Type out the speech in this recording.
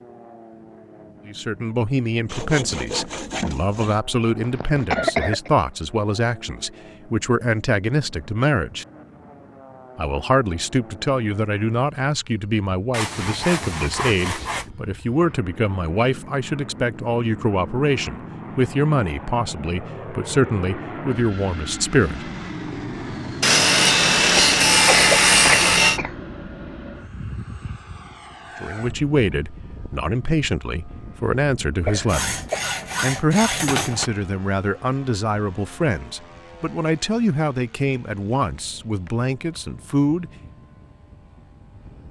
certain bohemian propensities and love of absolute independence in his thoughts as well as actions, which were antagonistic to marriage. I will hardly stoop to tell you that I do not ask you to be my wife for the sake of this aid, but if you were to become my wife, I should expect all your cooperation, with your money possibly, but certainly with your warmest spirit. During which he waited, not impatiently, for an answer to his letter. And perhaps you would consider them rather undesirable friends, but when I tell you how they came at once with blankets and food,